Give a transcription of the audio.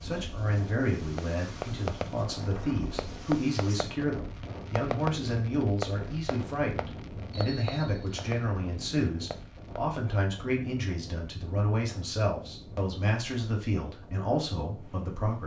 Such are invariably led into the haunts of the thieves, who easily secure them. Young horses and mules are easily frightened, and in the havoc which generally ensues, oftentimes great injury is done to the runaways themselves, those masters of the field, and also of the property.